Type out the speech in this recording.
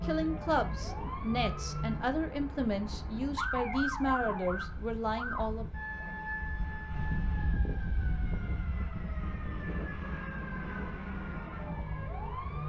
killing clubs, nets, and other implements used by these marauders were lying all about.